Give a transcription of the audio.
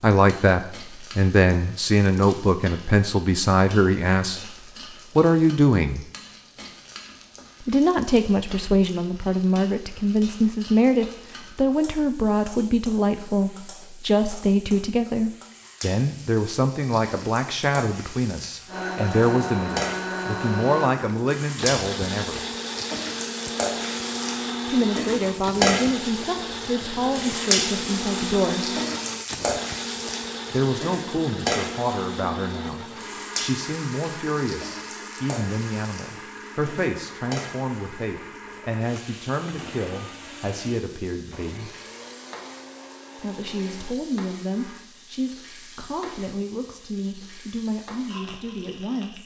I like that. And then, seeing a notebook and a pencil beside her, he asked, "What are you doing?" It did not take much persuasion on the part of Margaret to convince Mrs. Merideth that a winter abroad would be delightful, just they two together. Then there was something like a black shadow between us, and there was the midwife, looking more like a malignant devil than ever. 2 minutes later, Bobby McGinnis himself stood tall and straight just inside the door. There was no coolness or hauteur about her now. She seemed more furious, even than the animal, her face transformed with hate, and as determined to kill as he had appeared to be. Now that she has told me of them, she confidently looks to me to do my obvious duty at once.